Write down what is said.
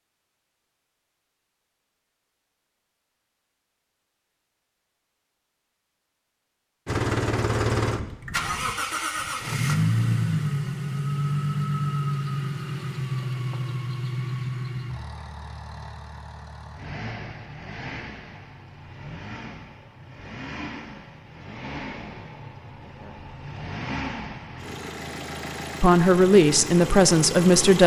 Upon her release in the presence of Mr.